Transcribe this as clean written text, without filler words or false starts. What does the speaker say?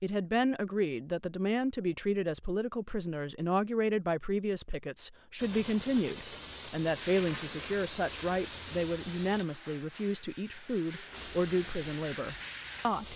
It had been agreed that the demand to be treated as political prisoners inaugurated by previous pickets should be continued, and that failing to secure such rights, they would unanimously refuse to eat food or do prison labor.